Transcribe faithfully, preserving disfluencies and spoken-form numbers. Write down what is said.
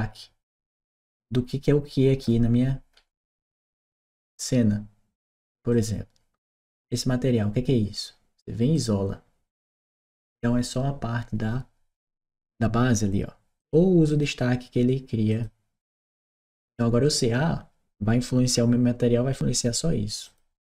do que, que é o que aqui na minha cena. Por exemplo, esse material, o que, que é isso? Você vem e isola. Então é só a parte da, da base ali, ó. Ou usa o destaque que ele cria. Então agora eu sei, ah, vai influenciar o meu material, vai influenciar só isso.